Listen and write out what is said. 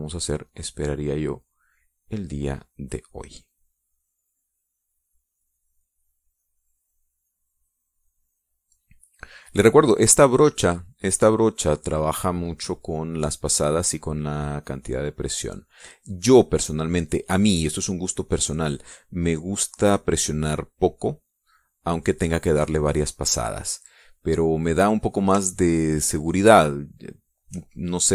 vamos a hacer, esperaría yo, el día de hoy. Le recuerdo, esta brocha trabaja mucho con las pasadas y con la cantidad de presión. Yo personalmente, a mí, esto es un gusto personal, me gusta presionar poco, aunque tenga que darle varias pasadas. Pero me da un poco más de seguridad. No sé